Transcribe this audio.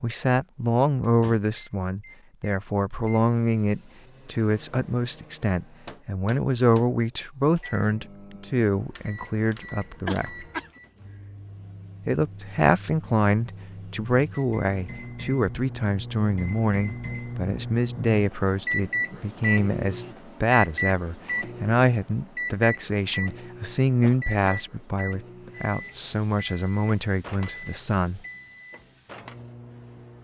We sat long over this one, therefore, prolonging it to its utmost extent, and when it was over we both turned to and cleared up the wreck. They looked half inclined to break away 2 or 3 times during the morning, but as midday approached it became as bad as ever, and I had the vexation of seeing noon pass by without so much as a momentary glimpse of the sun.